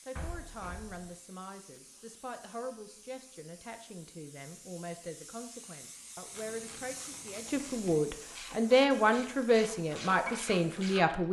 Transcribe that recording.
They for a time run the surmises, despite the horrible suggestion attaching to them almost as a consequence, where it approaches the edge of the wood, and there one traversing it might be seen from the upper